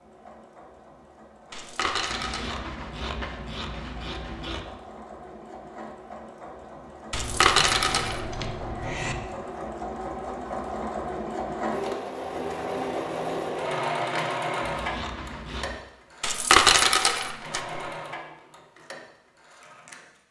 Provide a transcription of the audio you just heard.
(no speech)